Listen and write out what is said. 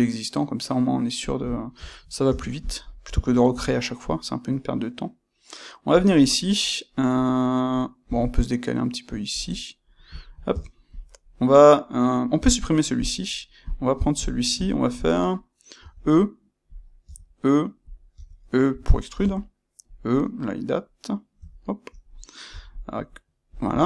existant, comme ça au moins on est sûr de... ça va plus vite, plutôt que de recréer à chaque fois, c'est un peu une perte de temps. On va venir ici, bon on peut se décaler un petit peu ici, hop, on peut supprimer celui-ci, on va prendre celui-ci, on va faire E pour extrude, là il date, hop, voilà,